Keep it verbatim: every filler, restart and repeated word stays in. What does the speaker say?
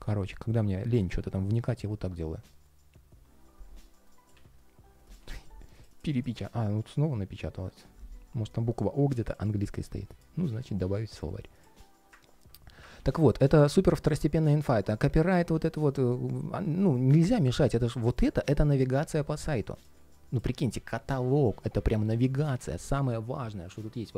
Короче, когда мне лень что-то там вникать, я вот так делаю. Перепеча... А, вот снова напечаталось. Может, там буква О где-то английской стоит. Ну, значит, добавить в словарь. Так вот, это супер второстепенная инфа. Это копирайт, вот это вот, ну, нельзя мешать. Это ж, вот это, это навигация по сайту. Ну, прикиньте, каталог, это прям навигация, самое важное, что тут есть.